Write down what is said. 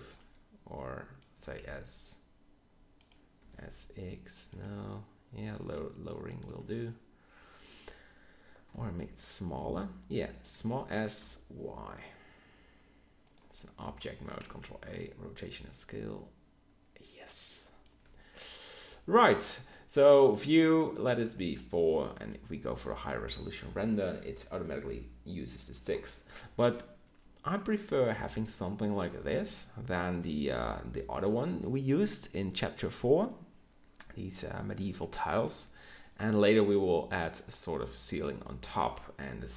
or say as x. No, yeah, lowering will do. Or make it smaller. Yeah, small s y. It's an object mode. Control A, rotation and scale. Yes. Right. So view, let it be 4, and if we go for a high resolution render, it automatically uses the 6. But I prefer having something like this than the other one we used in chapter 4, these medieval tiles. And later we will add a sort of ceiling on top and